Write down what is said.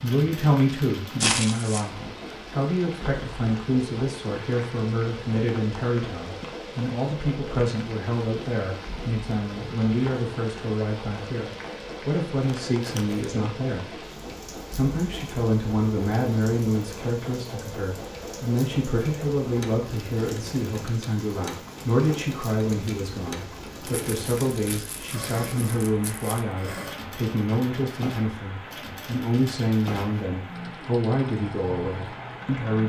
Will you tell me true? Became ironical. How do you expect to find clues of this sort here for a murder committed in Tarrytown, when all the people present were held out there and examined, when we are the first to arrive back here? What if what he seeks in me is not there? Sometimes she fell into one of the mad merry moods characteristic of her, and then she particularly loved to hear and see how Prince Andrew laughed. Nor did she cry when he was gone, but for several days she sat in her room dry-eyed, taking no interest in anything, and only saying now and then, "Oh, why did he go away?"